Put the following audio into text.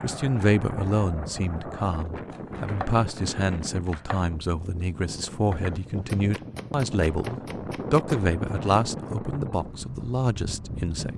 Christian Weber alone seemed calm. Having passed his hand several times over the negress's forehead, he continued, "As label." Dr. Weber at last opened the box of the largest insect.